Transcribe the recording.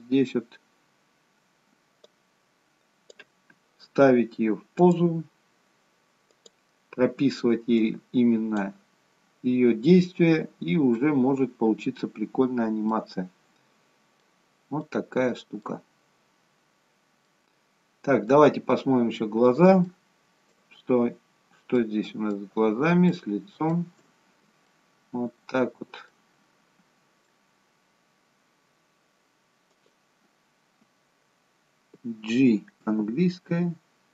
Здесь вот ставить ее в позу, прописывать ей именно ее действия, и уже может получиться прикольная анимация. Вот такая штука. Так, давайте посмотрим еще глаза. Что здесь у нас с глазами, с лицом. Вот так вот. G английская,